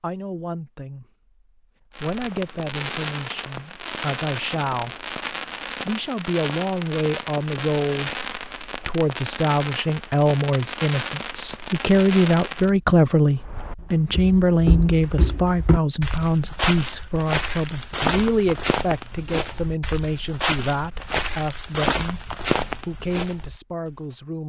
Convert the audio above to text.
I know one thing. When I get that information, as I shall, we shall be a long way on the road towards establishing Elmore's innocence." He carried it out very cleverly, and Chamberlain gave us £5,000 apiece for our trouble. "Really expect to get some information through that?" asked Bretton, who came into Spargo's room